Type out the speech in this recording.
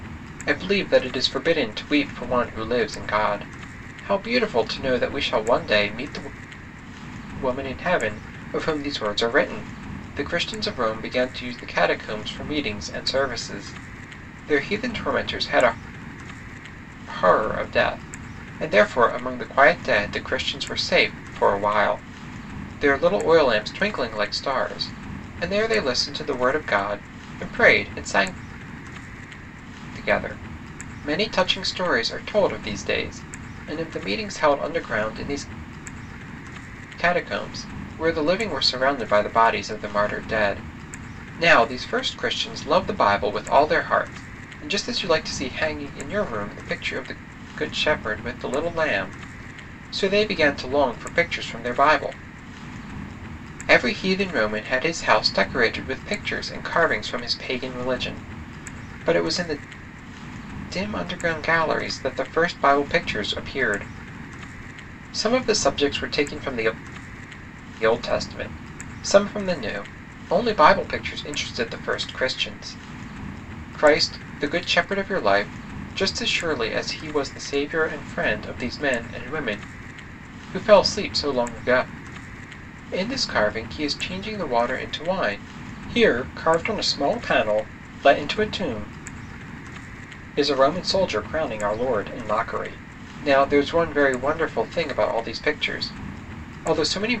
I believe that it is forbidden to weep for one who lives in God. How beautiful to know that we shall one day meet the woman in heaven of whom these words are written. The Christians of Rome began to use the catacombs for meetings and services. Their heathen tormentors had a horror of death, and therefore among the quiet dead the Christians were safe for a while, their little oil lamps twinkling like stars, and there they listened to the word of God, and prayed and sang together. Many touching stories are told of these days, and of the meetings held underground in these catacombs, where the living were surrounded by the bodies of the martyred dead. Now, these first Christians loved the Bible with all their hearts, and just as you like to see hanging in your room the picture of the Good Shepherd with the little lamb, so they began to long for pictures from their Bible. Every heathen Roman had his house decorated with pictures and carvings from his pagan religion, but it was in the dim underground galleries that the first Bible pictures appeared. Some of the subjects were taken from the Old Testament, some from the New. Only Bible pictures interested the first Christians. Christ, the Good Shepherd of your life, just as surely as he was the Savior and friend of these men and women who fell asleep so long ago. In this carving he is changing the water into wine. Here, carved on a small panel let into a tomb, is a Roman soldier crowning our Lord in mockery. Now, there's one very wonderful thing about all these pictures. Although so many